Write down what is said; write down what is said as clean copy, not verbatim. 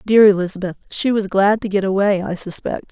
Dear Elizabeth, she was glad to get away, I suspect.